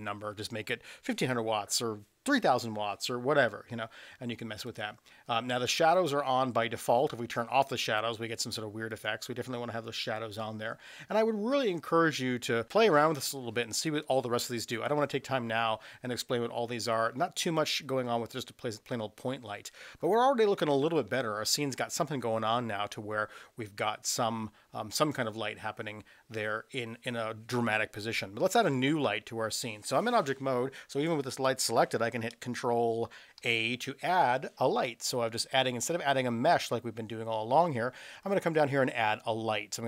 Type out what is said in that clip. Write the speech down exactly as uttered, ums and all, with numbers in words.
number, just make it fifteen hundred watts or three thousand watts or whatever, you know, and you can mess with that. Um, now the shadows are on by default. If we turn off the shadows, we get some sort of weird effects. We definitely want to have those shadows on there. And I would really encourage you to play around with this a little bit and see what all the rest of these do. I don't want to take time now and explain what all these are. Not too much going on with just a plain old point light, but we're already looking a little bit better. Our scene's got something going on now to where we've got some um, some kind of light happening there in, in a dramatic position. But let's add a new light to our scene. So I'm in object mode, so even with this light selected, I can hit Control A to add a light. So I'm just adding, instead of adding a mesh like we've been doing all along here, I'm going to come down here and add a light. So I'm